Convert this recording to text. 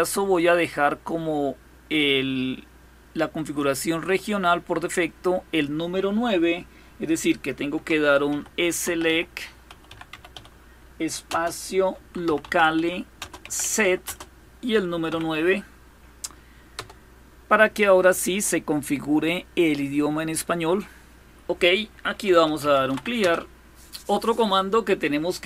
caso voy a dejar como la configuración regional por defecto el número 9, es decir que tengo que dar un select espacio locale set y el número 9 para que ahora sí se configure el idioma en español. Ok, aquí vamos a dar un clear. Otro comando que tenemos